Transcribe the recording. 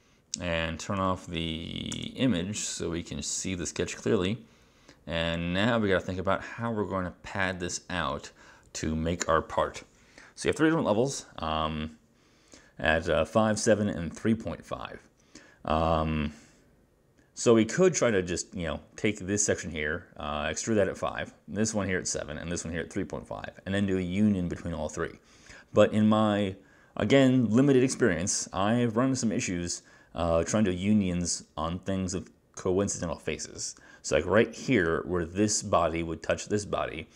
and turn off the image so we can see the sketch clearly. And now we got to think about how we're going to pad this out to make our part. So you have 3 different levels at 5, 7, and 3.5. So we could try to just, take this section here, extrude that at 5, this one here at 7, and this one here at 3.5, and then do a union between all 3. But in my, again, limited experience, I've run into some issues trying to do unions on things with coincidental faces. So like right here, where this body would touch this body,